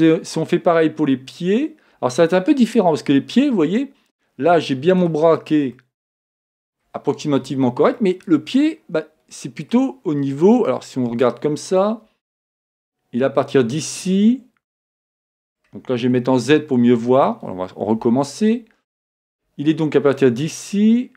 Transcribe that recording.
Si on fait pareil pour les pieds, alors ça va être un peu différent parce que les pieds, vous voyez, là j'ai bien mon bras qui est approximativement correct, mais le pied, c'est plutôt au niveau, alors si on regarde comme ça, il est à partir d'ici, donc là je vais mettre en Z pour mieux voir, on va recommencer, il est donc à partir d'ici